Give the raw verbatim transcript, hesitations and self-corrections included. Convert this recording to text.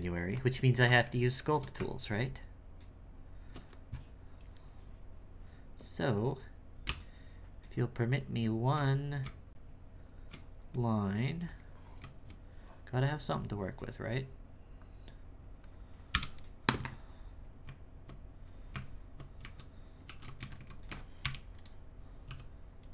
January, which means I have to use sculpt tools, right? So, if you'll permit me one line, gotta have something to work with, right?